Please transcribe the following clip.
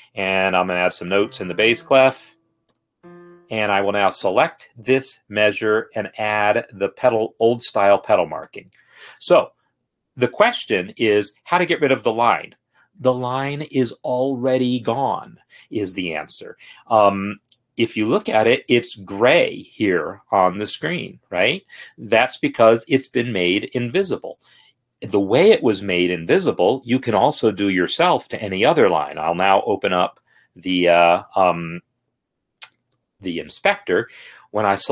And I'm going to add some notes in the bass clef. And I will now select this measure and add the pedal, old style pedal marking. So the question is how to get rid of the line. The line is already gone, is the answer. If you look at it, it's gray here on the screen, right? That's because it's been made invisible. The way it was made invisible, you can also do yourself to any other line. I'll now open up the inspector. When I select